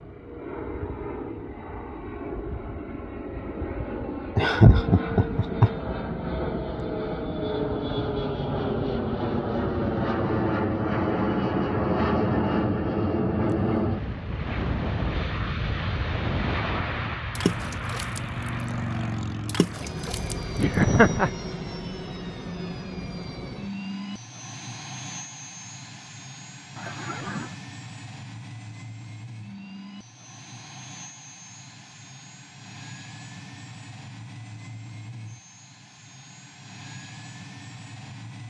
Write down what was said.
(no speech)